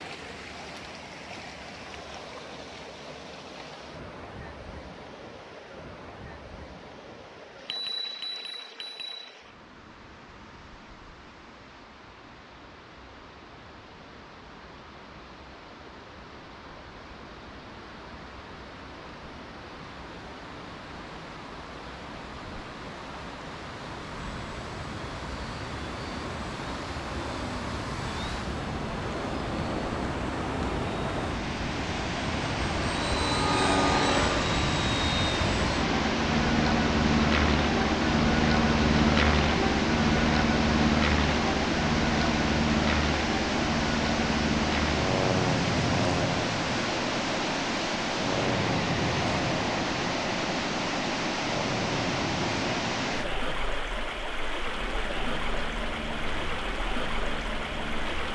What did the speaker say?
(no speech)